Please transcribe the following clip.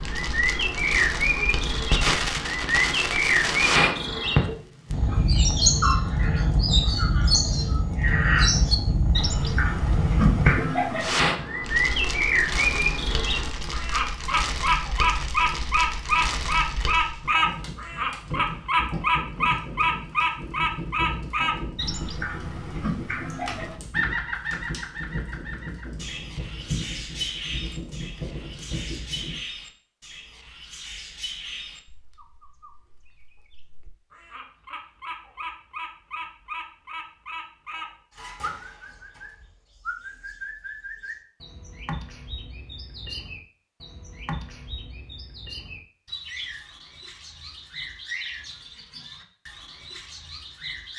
(no speech)